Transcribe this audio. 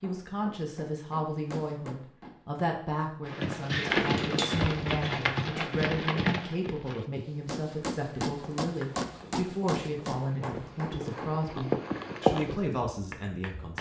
He was conscious of his hobbly boyhood, of that backwardness on his part of assuming manhood which had rendered him incapable of making himself acceptable to Lily before she had fallen into the clutches of Crosby. Should we play valses and the inconstant?